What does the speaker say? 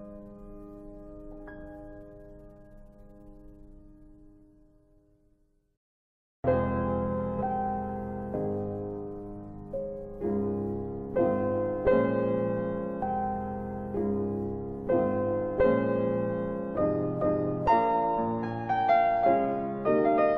(no speech)